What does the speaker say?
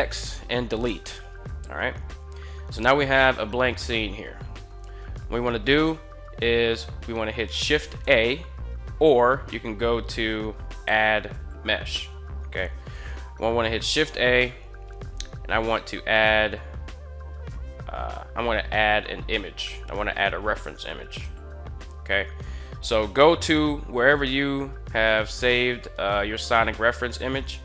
X and delete. All right, so now we have a blank scene here. What we want to do is we want to hit Shift A, or you can go to add mesh. Okay, well, I want to hit Shift A, and I want to add an image. I want to add a reference image. Okay, so go to wherever you have saved your Sonic reference image,